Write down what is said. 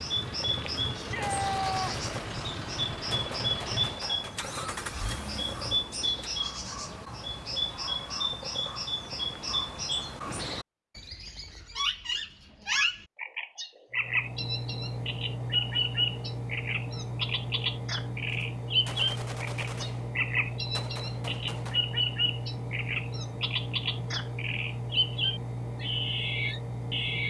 (no speech)